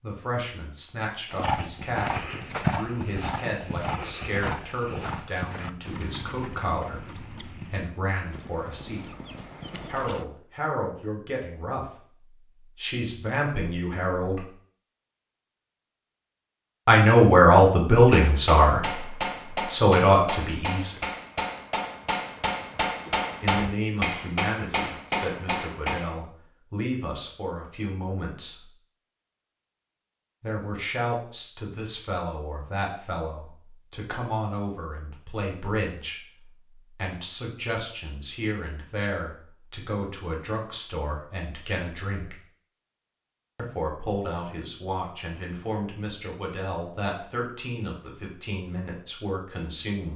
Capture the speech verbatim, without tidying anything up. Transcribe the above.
The freshman snatched off his cap, drew his head like a scared turtle down into his coat collar, and ran for a seat. "Harold, Harold, you're getting rough." "She's vamping you, Harold." "I know where all the buildings are, so it ought to be easy." "In the name of humanity," said Mister Bedell, "leave us for a few moments." There were shouts to this fellow or that fellow to come on over and play bridge, and suggestions here and there to go to a drug store and get a drink. Therefore pulled out his watch and informed Mister Waddell that thirteen of the fifteen minutes were consumed.